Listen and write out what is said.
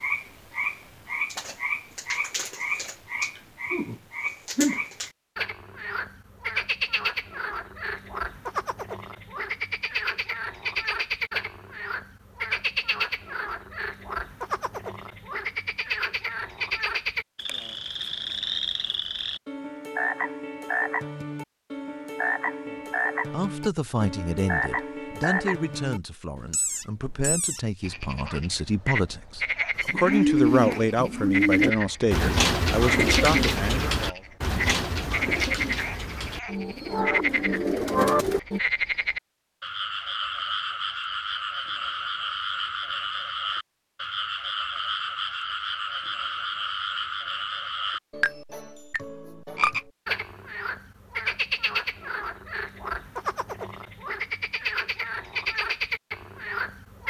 After the fighting had ended, Dante returned to Florence and prepared to take his part in city politics. According to the route laid out for me by General Steger, I was to stop at